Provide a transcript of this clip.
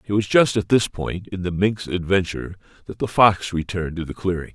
It was just at this point in the mink's adventure that the fox returned to the clearing.